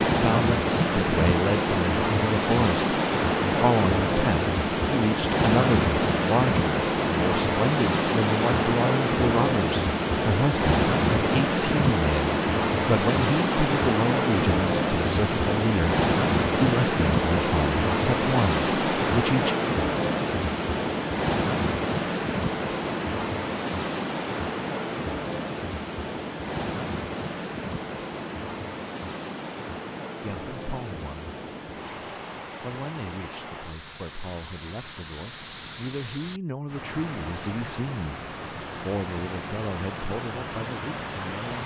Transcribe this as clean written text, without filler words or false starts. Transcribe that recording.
found that secret way led from it into the forest, and following the path, he reached another castle, larger and more splendid than the one belonging to the robbers. Her husband had 18 lands, but when he quitted the lower regions to the surface of the earth, he left them at home, except one, which each But when they reached the place where Paul had left the dwarf, neither he nor the tree was to be seen, for the little fellow had pulled it up by the roots and lay on